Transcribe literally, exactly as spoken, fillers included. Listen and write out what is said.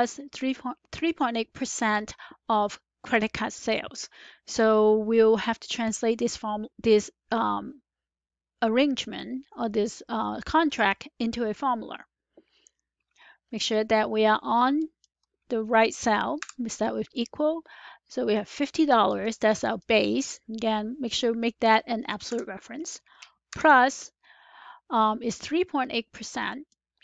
three point eight percent of credit card sales. So we'll have to translate this form, this um, arrangement or this uh, contract into a formula. Make sure that we are on the right cell. We start with equal. So we have fifty dollars. That's our base. Again, make sure we make that an absolute reference. Plus um, is three point eight percent.